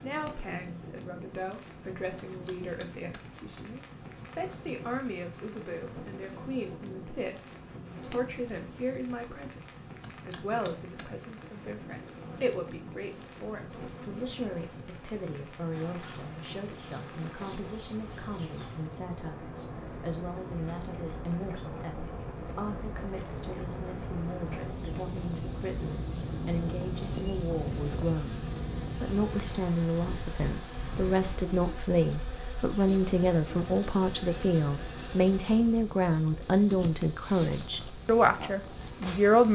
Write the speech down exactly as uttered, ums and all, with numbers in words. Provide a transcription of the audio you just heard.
Now, Kang, said Rub-a-Dub, addressing the leader of the executioners, fetch the army of Oogaboo and their queen from the pit, and torture them here in my presence, as well as in the presence of their friends. It would be great sport. The literary activity of Ariosto showed itself in the composition of comedies and satires, as well as in that of his immortal epic. Arthur commits to his nephew Mordred wanting to Britain and engages in a war with Rome. But notwithstanding the loss of him, the rest did not flee, but running together from all parts of the field, maintained their ground with undaunted courage. The Watcher, Gerald